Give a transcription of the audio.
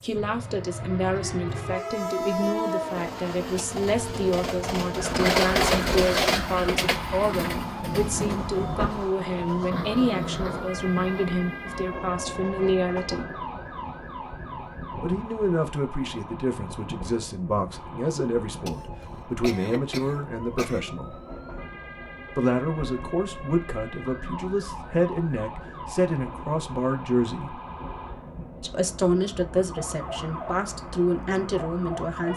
He laughed at his embarrassment, affecting to ignore the fact that it was less the author's modesty dancing toward the parts of horror which seemed to come over him when any action of hers reminded him of their past familiarity. But he knew enough to appreciate the difference which exists in boxing, as in every sport, between the amateur and the professional. The latter was a coarse woodcut of a pugilist's head and neck set in a crossbarred jersey. Astonished at this reception, passed through an anteroom into a handsome